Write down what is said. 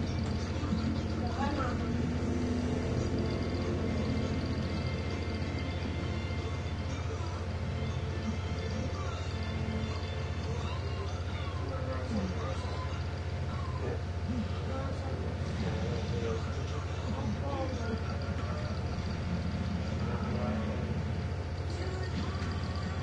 (no speech)